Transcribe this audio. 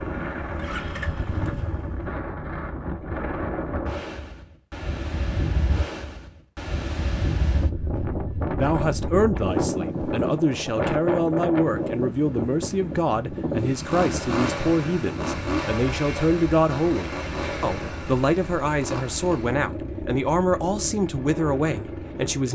Thou hast earned thy sleep, and others shall carry on thy work, and reveal the mercy of God and his Christ to these poor heathens, and they shall turn to God wholly. Oh, the light of her eyes and her sword went out, and the armor all seemed to wither away, and she was